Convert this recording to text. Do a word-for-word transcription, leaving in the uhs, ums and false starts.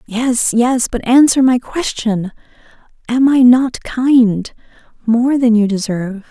Yes, yes, but answer my question. Am I not kind? More than you deserve.